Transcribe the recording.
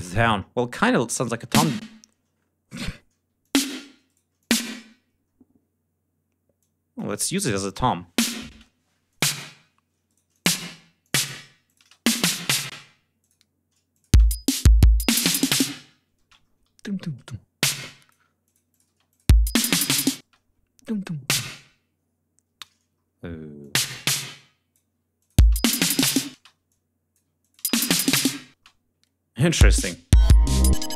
Town. Well, it kind of sounds like a Tom. Well, let's use it as a tom. Dum, dum, dum. Dum, dum. Interesting.